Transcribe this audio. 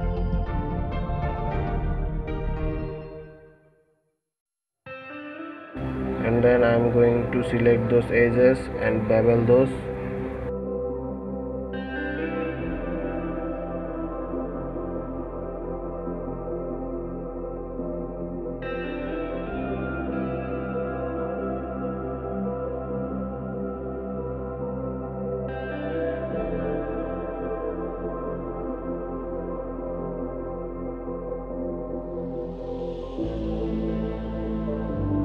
And then I am going to select those edges and bevel those.